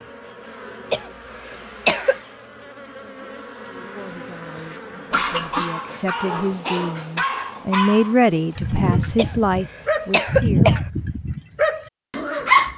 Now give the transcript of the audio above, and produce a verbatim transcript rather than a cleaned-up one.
Before his eyes, and he accepted his doom, and made ready to pass his life with fear.